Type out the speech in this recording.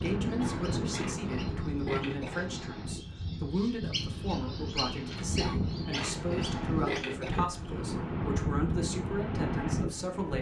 Engagements once succeeded between the Roman and French troops. The wounded of the former were brought into the city and disposed throughout the different hospitals, which were under the superintendence of several lay